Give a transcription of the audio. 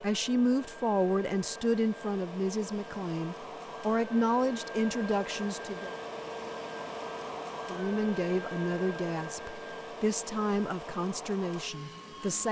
As she moved forward and stood in front of Mrs. McLean, or acknowledged introductions to them, the woman gave another gasp, this time of consternation. The